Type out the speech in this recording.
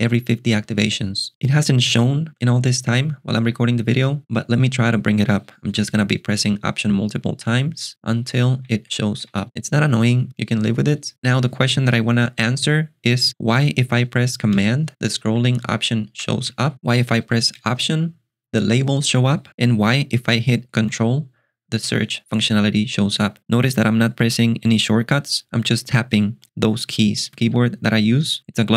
every 50 activations. It hasn't shown in all this time while I'm recording the video, but let me try to bring it up. I'm just gonna be pressing Option multiple times until it shows up. It's not annoying, you can live with it. Now the question that I wanna answer is why if I press Command, the scrolling option shows up? Why if I press Option, the labels show up? And why if I hit Control, the search functionality shows up? Notice that I'm not pressing any shortcuts. I'm just tapping those keys. Keyboard that I use, it's a